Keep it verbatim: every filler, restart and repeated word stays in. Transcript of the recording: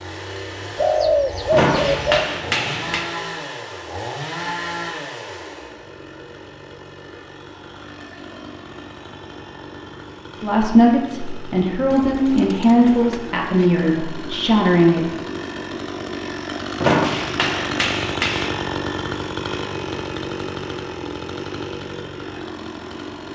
Glass nuggets and hurled them in handfuls at the mirror, shattering it.